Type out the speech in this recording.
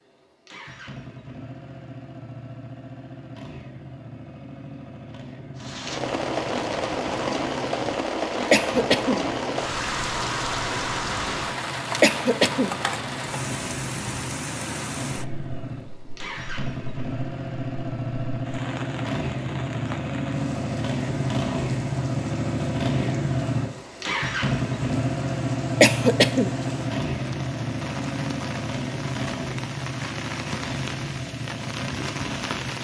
(no speech)